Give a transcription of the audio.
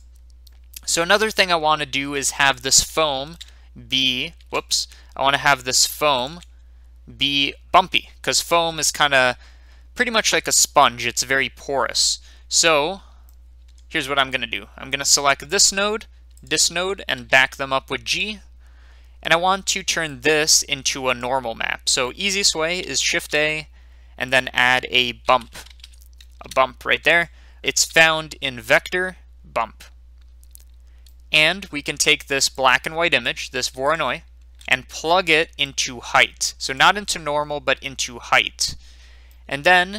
So another thing I want to do is have this foam be, bumpy, because foam is kind of pretty much like a sponge. It's very porous. So here's what I'm going to do. I'm going to select this node, and back them up with G. And I want to turn this into a normal map. So easiest way is Shift-A, and then add a bump right there. It's found in Vector, Bump. And we can take this black and white image, this Voronoi, and plug it into height. So not into normal, but into height. And then